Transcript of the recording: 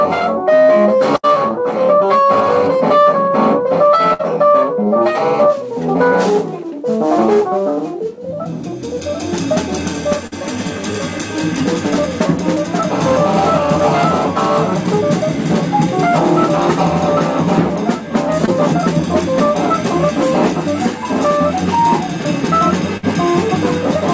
(no speech)